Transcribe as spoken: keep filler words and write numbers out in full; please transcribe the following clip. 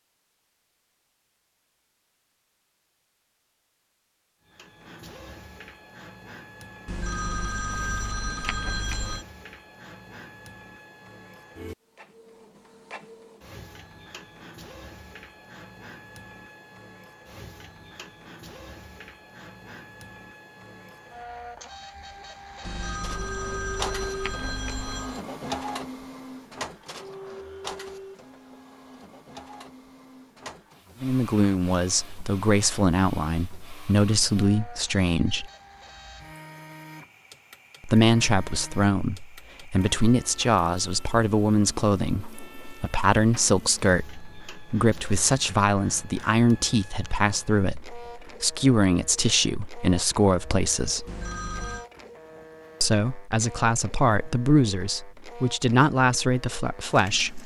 In the gloom was, though graceful in outline, noticeably strange. The man-trap was thrown, and between its jaws was part of a woman's clothing, a patterned silk skirt, gripped with such violence that the iron teeth had passed through it, skewering its tissue in a score of places. So, as a class apart, the bruisers, which did not lacerate the fle- flesh,